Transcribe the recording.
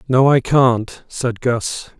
No, I can't, said Gus.